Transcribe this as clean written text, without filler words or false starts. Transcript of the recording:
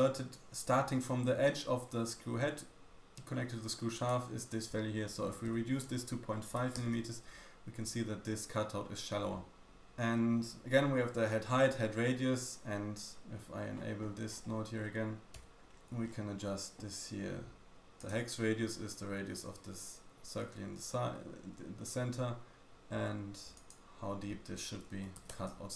starting from the edge of the screw head connected to the screw shaft is this value here. So if we reduce this to 0.5 millimeters, we can see that this cutout is shallower. And again, we have the head height, head radius, and if I enable this node here again, we can adjust this here. The hex radius is the radius of this circle in the center, and how deep this should be cut out.